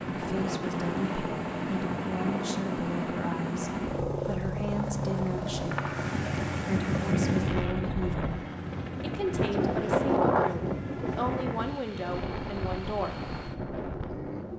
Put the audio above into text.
Faced with the loophole, and a warm chill below her eyes, but her hands did not shake, and her voice was low and even. It contained but a single room, with only one window and one door.